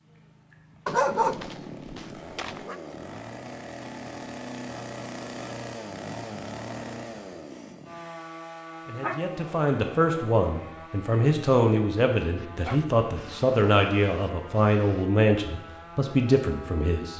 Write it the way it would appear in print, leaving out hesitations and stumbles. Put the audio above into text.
It had yet to find the first one, and from his tone it was evident that he thought the Southern idea of a fine old mansion must be different from his.